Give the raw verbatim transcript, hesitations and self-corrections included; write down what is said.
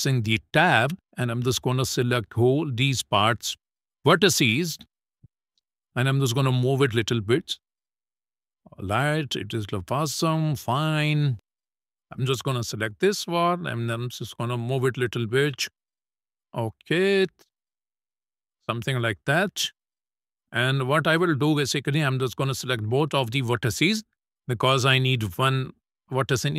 pressing the tab, and I'm just going to select whole these parts, vertices, and I'm just going to move it little bit. All right, it is awesome, fine. I'm just going to select this one, and then I'm just going to move it little bit. Okay, something like that. And what I will do basically, I'm just going to select both of the vertices because I need one vertex in